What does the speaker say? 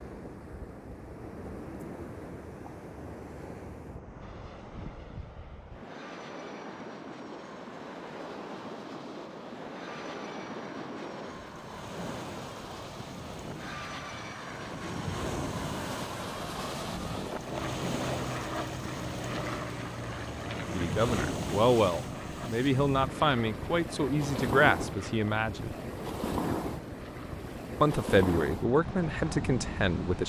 Governor. Well, well. Maybe he'll not find me quite so easy to grasp as he imagined. Month of February, the workmen had to contend with the